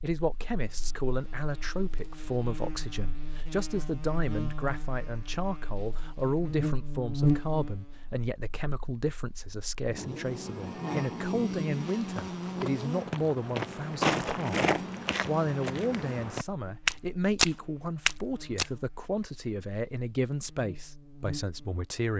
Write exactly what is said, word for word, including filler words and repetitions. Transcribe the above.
It is what chemists call an allotropic form of oxygen, just as the diamond, graphite and charcoal are all different forms of carbon, and yet the chemical differences are scarcely traceable. In a cold day in winter, it is not more than one thousandth part, while in a warm day in summer, it may equal one fortieth of the quantity of air in a given space. By sensible materials.